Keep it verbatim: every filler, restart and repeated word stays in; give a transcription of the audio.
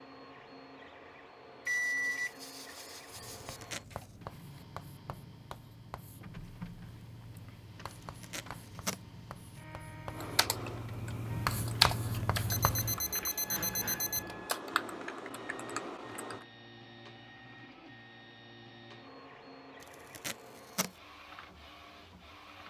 (no speech)